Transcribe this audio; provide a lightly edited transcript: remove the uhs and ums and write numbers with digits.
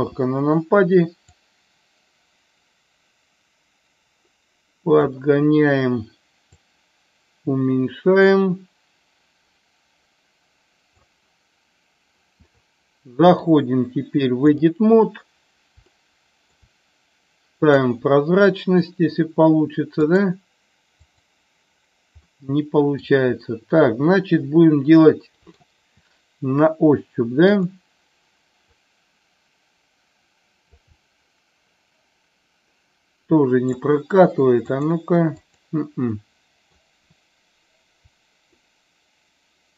На нампаде подгоняем, уменьшаем, заходим теперь в Edit Mode, ставим прозрачность, если получится, да? Не получается. Так, значит, будем делать на ощупь, да? Тоже не прокатывает. А ну-ка.